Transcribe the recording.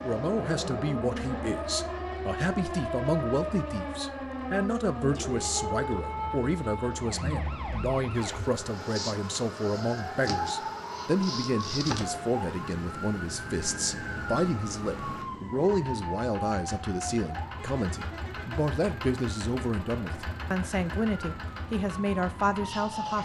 Rameau has to be what he is, a happy thief among wealthy thieves, and not a virtuous swaggerer, or even a virtuous man, gnawing his crust of bread by himself or among beggars. Then he began hitting his forehead again with one of his fists, biting his lip, rolling his wild eyes up to the ceiling, commenting, "But that business is over and done with." Consanguinity, he has made our father's house a hospital.